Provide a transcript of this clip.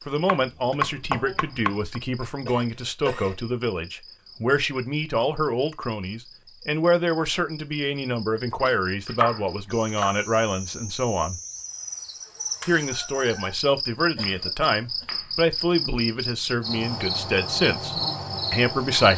For the moment all Mr. Tebrick could do was to keep her from going into Stokoe to the village, where she would meet all her old cronies, and where there were certain to be any number of inquiries about what was going on at Rylands and so on. Hearing this story of myself diverted me at the time, but I fully believe it has served me in good stead since. Hamper beside